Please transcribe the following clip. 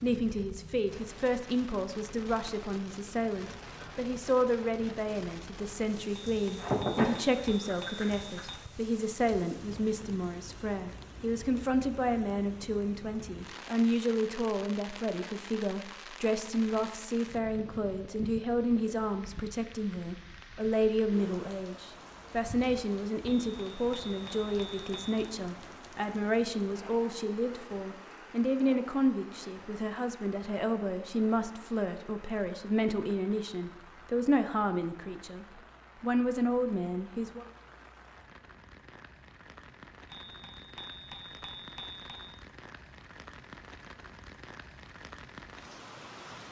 Leaping to his feet, his first impulse was to rush upon his assailant, but he saw the ready bayonet of the sentry gleam, and he checked himself with an effort, for his assailant was Mr. Maurice Frere. He was confronted by a man of 22, unusually tall and athletic of figure, dressed in rough seafaring clothes, and who held in his arms, protecting her, a lady of middle age. Fascination was an integral portion of Julia Vickers' nature. Admiration was all she lived for, and even in a convict ship with her husband at her elbow, she must flirt or perish of mental inanition. There was no harm in the creature. One was an old man whose wife...